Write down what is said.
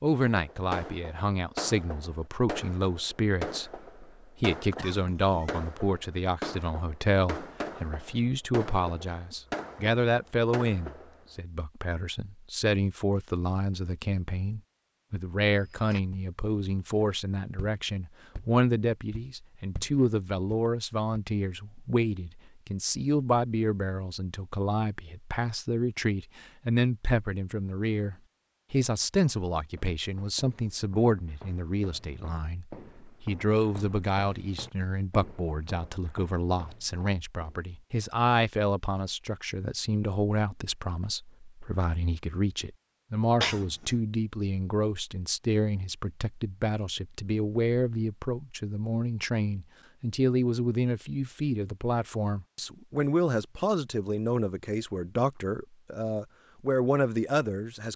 Overnight, Calliope had hung out signals of approaching low spirits. He had kicked his own dog on the porch of the Occidental Hotel and refused to apologize. "Gather that fellow in," said Buck Patterson, setting forth the lines of the campaign. With rare cunning the opposing force in that direction, one of the deputies and two of the valorous volunteers waited, concealed by beer barrels, until Calliope had passed the retreat, and then peppered him from the rear. His ostensible occupation was something subordinate in the real estate line. He drove the beguiled Easterner in buckboards out to look over lots and ranch property. His eye fell upon a structure that seemed to hold out this promise, providing he could reach it. The marshal was too deeply engrossed in steering his protected battleship to be aware of the approach of the morning train until he was within a few feet of the platform. When Will has positively known of a case where where one of the others has